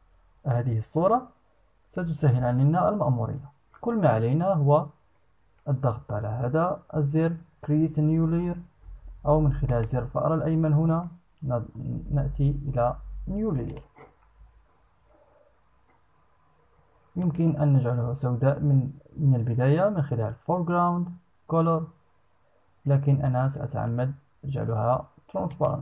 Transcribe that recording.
هذه الصورة ستسهل علينا المأمورية. كل ما علينا هو الضغط على هذا الزر Create New Layer، أو من خلال زر الفأر الأيمن هنا نأتي إلى New Layer. يمكن أن نجعله سوداء من البداية من خلال Foreground Color، لكن أنا سأتعمد أجعلها Transparent.